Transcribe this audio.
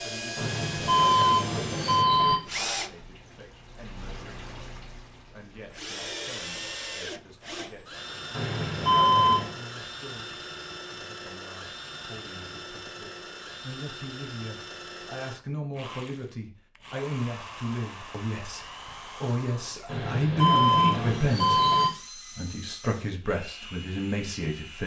And the other thing is that it's calculated to affect any motor injuries, and yet the term people just forget that because I still hope I'm holding my perspective. I let you live here. I ask no more for liberty. I only ask to live. Oh yes, I do indeed repent. And he struck his breast with his emaciated fist.